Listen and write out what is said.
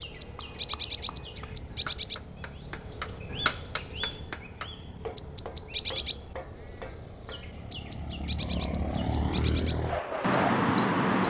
(no speech)